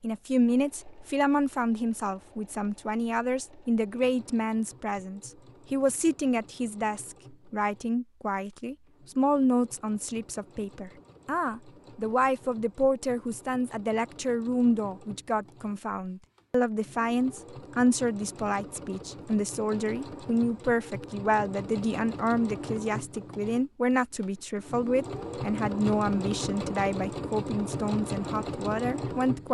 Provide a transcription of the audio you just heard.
In a few minutes, Philemon found himself, with some 20 others, in the great man's presence. He was sitting at his desk, writing, quietly, small notes on slips of paper. "Ah, the wife of the porter who stands at the lecture room door, which God confound." A yell of defiance answered this polite speech, and the soldiery, who knew perfectly well that the unarmed ecclesiastic within were not to be trifled with, and had no ambition to die by coping stones and hot water, went